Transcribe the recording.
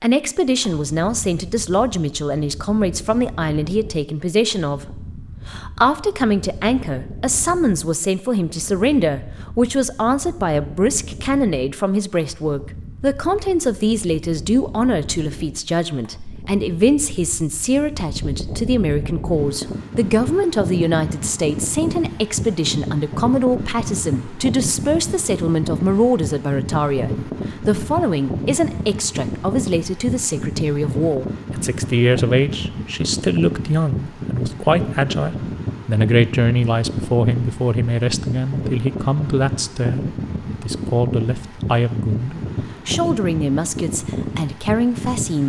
An expedition was now sent to dislodge Mitchell and his comrades from the island he had taken possession of. After coming to anchor, a summons was sent for him to surrender, which was answered by a brisk cannonade from his breastwork. The contents of these letters do honor to Lafitte's judgment and evince his sincere attachment to the American cause. The government of the United States sent an expedition under Commodore Patterson to disperse the settlement of marauders at Barataria. The following is an extract of his letter to the Secretary of War. At 60 years of age, she still looked young and was quite agile. Then a great journey lies before he may rest again till he come to that stair. It is called the left eye of Gund. Shouldering their muskets and carrying fascines